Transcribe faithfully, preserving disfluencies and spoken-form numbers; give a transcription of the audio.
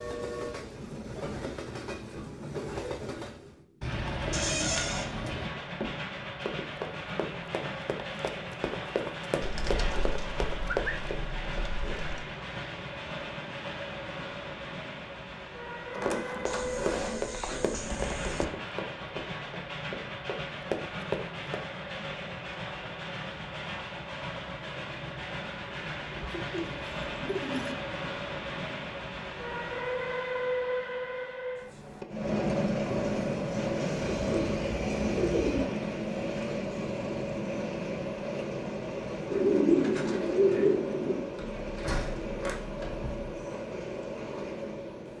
(no speech)